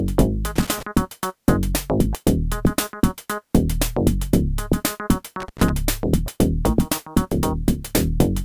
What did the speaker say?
(no speech)